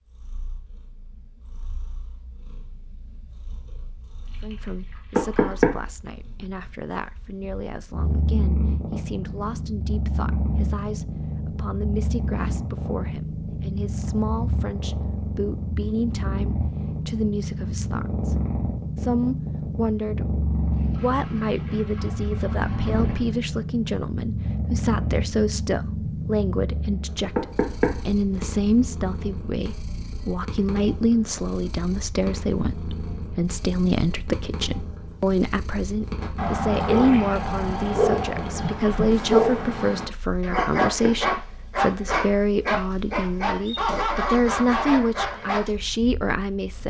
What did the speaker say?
From the cigars of last night, and after that, for nearly as long again, he seemed lost in deep thought, his eyes upon the misty grass before him, and his small French boot beating time to the music of his thoughts. Some wondered what might be the disease of that pale, peevish-looking gentleman who sat there so still, languid and dejected, and in the same stealthy way, walking lightly and slowly down the stairs they went. And Stanley entered the kitchen, going at present to say any more upon these subjects, because Lady Chelford prefers deferring our conversation for this very odd young lady, but there is nothing which either she or I may say